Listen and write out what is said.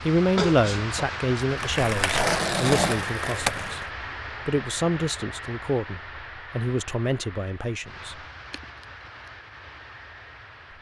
He remained alone and sat gazing at the shallows and listening to the Cossacks, but it was some distance to the cordon, and he was tormented by impatience.